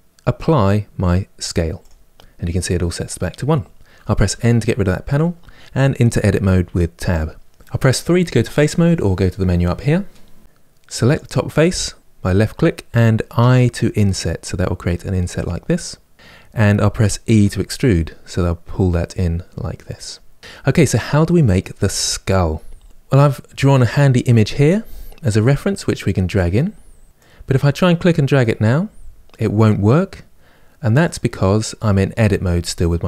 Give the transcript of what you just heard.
apply my scale. And you can see it all sets back to 1. I'll press N to get rid of that panel, and into edit mode with Tab. I'll press 3 to go to face mode, or go to the menu up here. Select the top face by left click and I to inset, so that will create an inset like this. And I'll press E to extrude, so they'll pull that in like this. Okay, so how do we make the skull? Well, I've drawn a handy image here as a reference, which we can drag in. But if I try and click and drag it now, it won't work. And that's because I'm in edit mode still with my